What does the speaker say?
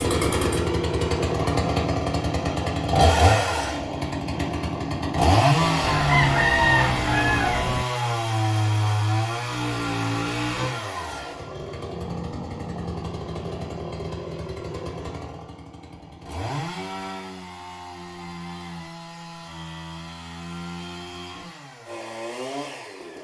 (no speech)